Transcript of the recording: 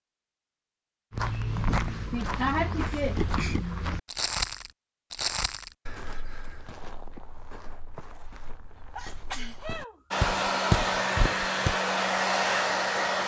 (no speech)